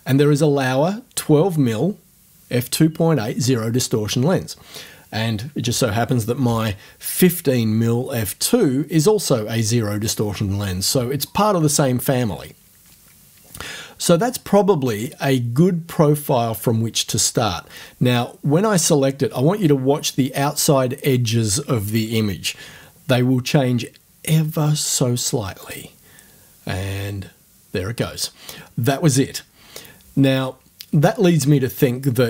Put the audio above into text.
And there is a Laowa 12mm f2.8 distortion lens. And it just so happens that my 15mm f2 is also a zero distortion lens, so it's part of the same family. So that's probably a good profile from which to start. Now, when I select it, I want you to watch the outside edges of the image. They will change ever so slightly. And there it goes. That was it. Now, that leads me to think that